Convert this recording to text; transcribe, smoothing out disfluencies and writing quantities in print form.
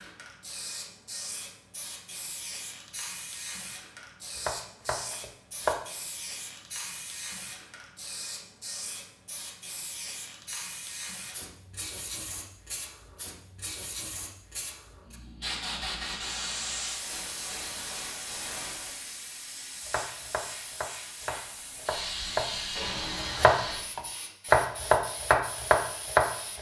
(no speech)